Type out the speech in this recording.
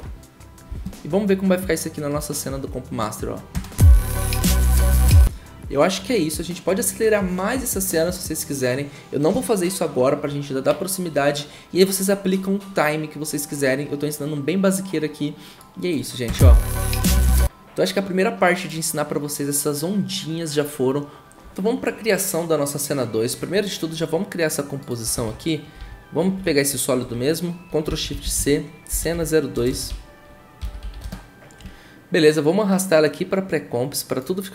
E vamos ver como vai ficar isso aqui na nossa cena do Comp Master, ó. Eu acho que é isso, a gente pode acelerar mais essa cena se vocês quiserem. Eu não vou fazer isso agora pra gente dar proximidade. E aí vocês aplicam o time que vocês quiserem. Eu tô ensinando um bem basiqueiro aqui. E é isso, gente, ó. Então acho que a primeira parte de ensinar pra vocês essas ondinhas já foram. Então vamos pra criação da nossa cena 2. Primeiro de tudo já vamos criar essa composição aqui. Vamos pegar esse sólido mesmo. Ctrl Shift C, cena 02. Beleza, vamos arrastar ela aqui para pré-comps, para tudo ficar